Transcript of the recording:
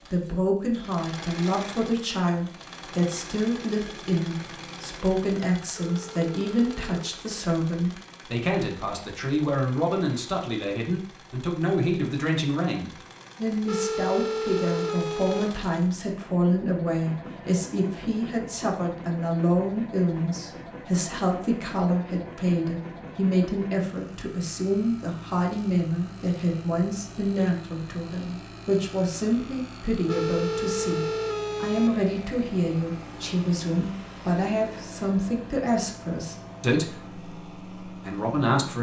The broken heart and love for the child that still lived in it spoke in accents that even touched the servant. They cantered past the tree wherein Robin and Stuteley lay hidden, and took no heed of the drenching rain. Then the stout figure of former times had fallen away, as if he had suffered under long illness. His healthy color had faded. He made an effort to assume the hearty manner that had once been natural to him, which was simply pitiable to see. "I am ready to hear you," she resumed, "but I have something to ask first." "Is it?" And Robin asked for